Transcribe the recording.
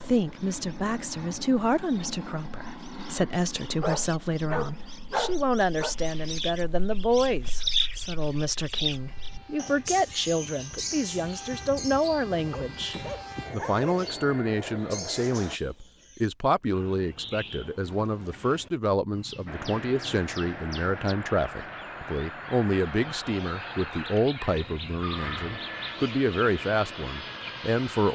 I think Mr. Baxter is too hard on Mr. Cropper, said Esther to herself later on. She won't understand any better than the boys, said old Mr. King. You forget, children, that these youngsters don't know our language. The final extermination of the sailing ship is popularly expected as one of the first developments of the 20th century in maritime traffic. Only a big steamer with the old type of marine engine could be a very fast one, and for